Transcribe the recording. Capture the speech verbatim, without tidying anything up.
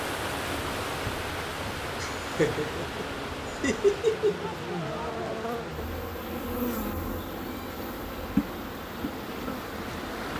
(no speech)